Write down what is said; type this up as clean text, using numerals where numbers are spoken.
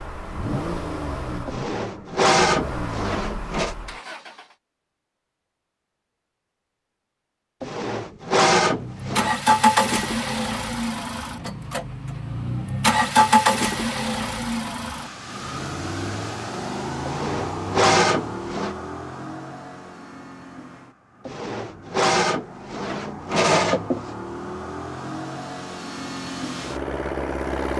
(no speech)